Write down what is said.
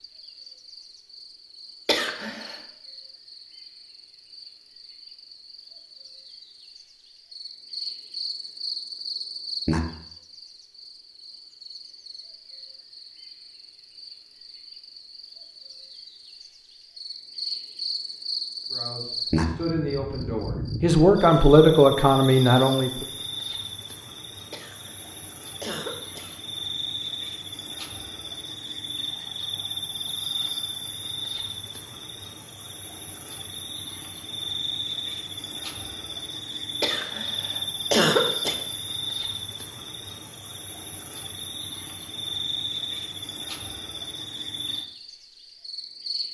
Nằm. Stood in the open door. His work on political economy not only